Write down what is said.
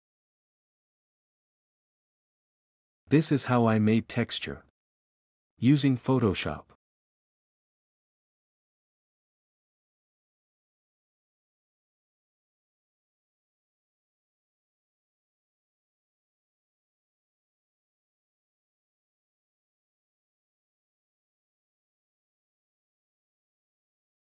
This is how I made texture. Using Photoshop.